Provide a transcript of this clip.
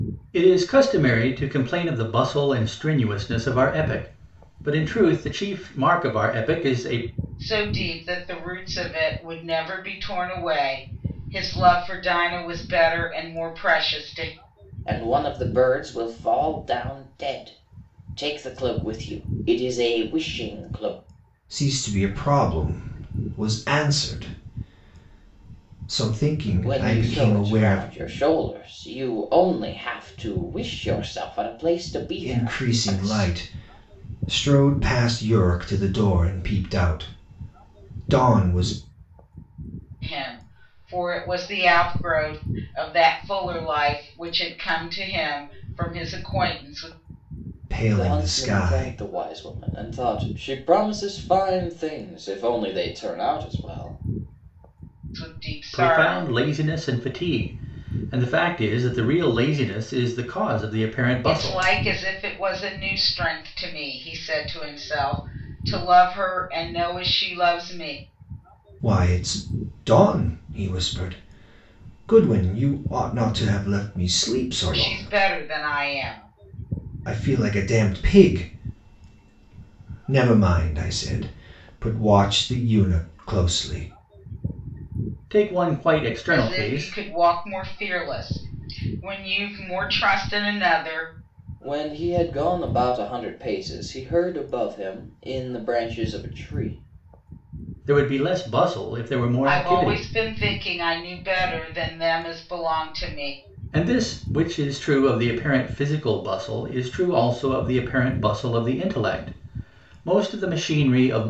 It is customary to complain of the bustle and strenuousness of our epic, but in truth the chief mark of our epic is so deep that the roots of it would never be torn away. His love for Dinah was better and more precious to him. And one of the birds will fall down dead. Take the cloak with you. It is a wishing cloak. Ceased to be a problem, was answered. So thinking, when I became aware of your shoulders, you only have to wish yourself at a place to be there. Increasing light, strode past Yorick to the door and peeped out. Dawn was him, for it was the outgrowth of that fuller life which had come to him from his acquaintance with paling the sky. Thanked the wise woman and thought, she promises fine things if only they turn out as well. With deep sorrow. Profound laziness and fatigue, and the fact is that the real laziness is the cause of the apparent bustle. It's like as if it was a new strength to me, he said to himself, to love her and know as she loves me. Why, it's dawn, he whispered. Goodwin, you ought not to have left me sleep so long. She's better than I am. I feel like a damned pig. Never mind, I said, but watch the eunuch closely. Take one quite external case. You could walk more fearless, when you've more trust in another. When he had gone about 100 paces, he heard above him, in the branches of a tree. There would be less bustle if there were more activity. I've always been thinking I knew better than them as belonged to me. And this, which is true of the apparent physical bustle, is true also of the apparent bustle of the intellect. Most of the machinery of